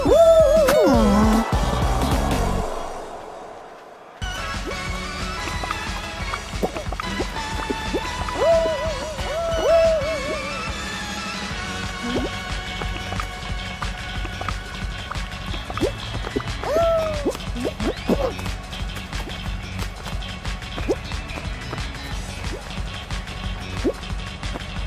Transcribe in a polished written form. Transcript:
(no speech)